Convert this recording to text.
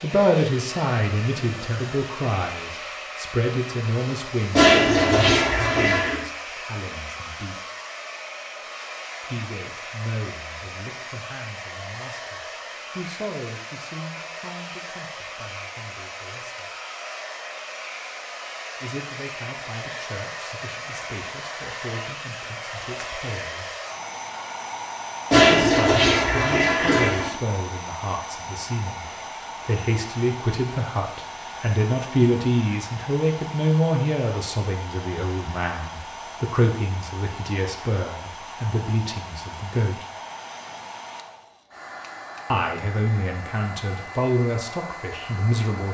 The bird at his side emitted terrible cries, spread its enormous wings into enormous fingers, talons, and beaks. Peagate moaned and licked the hands of the master, whose sorrows he seemed to try and be comforted by her humble caresses. "Is it that they cannot find a church sufficiently spacious to afford them entrance into its pales?" At this sight, strange horror swelled in the hearts of the seamen. They hastily quitted the hut, and did not feel at ease until they could no more hear the sobbings of the old man, the croakings of the hideous bird, and the bleatings of the goat. I have only encountered vulgar stockfish and miserable